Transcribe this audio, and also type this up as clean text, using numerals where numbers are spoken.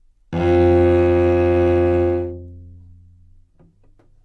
(no speech)